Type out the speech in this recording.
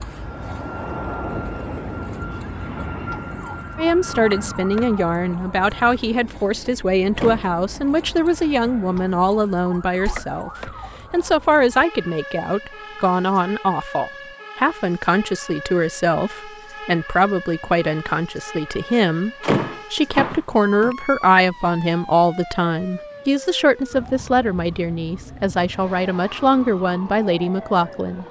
Graham started spinning a yarn about how he had forced his way into a house in which there was a young woman all alone by herself, and so far as I could make out, gone on awful. Half unconsciously to herself, and probably quite unconsciously to him, she kept a corner of her eye upon him all the time. Use the shortness of this letter, my dear niece, as I shall write a much longer one by Lady Maclaughlan.